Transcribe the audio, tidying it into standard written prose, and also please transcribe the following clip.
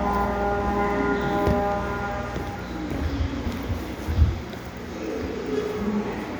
(no speech)